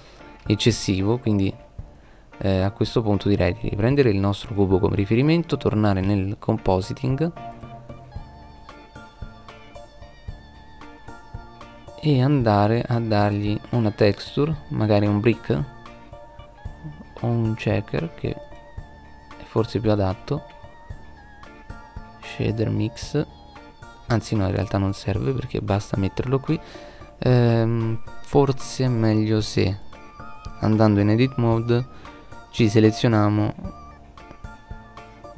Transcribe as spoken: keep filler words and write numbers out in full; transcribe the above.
eccessivo, quindi eh, a questo punto direi di riprendere il nostro cubo come riferimento, tornare nel compositing e andare a dargli una texture, magari un brick o un checker che è forse più adatto, shader mix, anzi no, in realtà non serve perché basta metterlo qui. ehm, forse è meglio se andando in edit mode ci selezioniamo